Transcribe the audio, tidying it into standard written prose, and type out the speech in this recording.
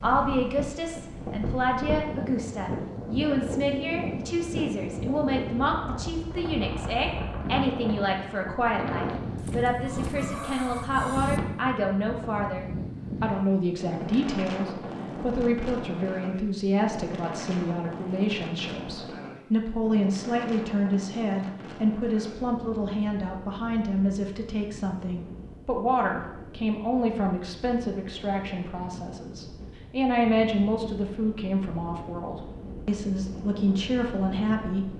I'll be Augustus, and Pelagia Augusta. You and Smid here, the two Caesars, and we'll make the monk the chief of the eunuchs, eh? Anything you like for a quiet life. But up this accursed kennel of hot water, I go no farther. I don't know the exact details, but the reports are very enthusiastic about symbiotic relationships. Napoleon slightly turned his head and put his plump little hand out behind him as if to take something. But water came only from expensive extraction processes, and I imagine most of the food came from off-world. Faces looking cheerful and happy,